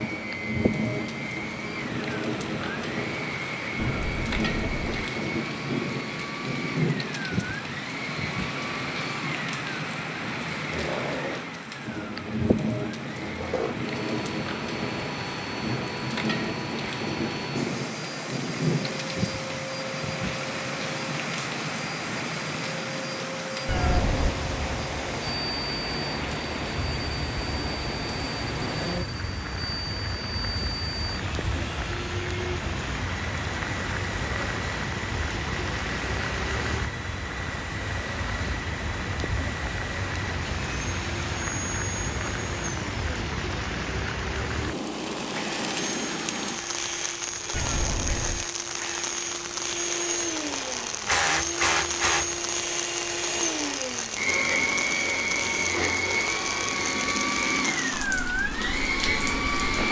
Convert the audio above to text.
(no speech)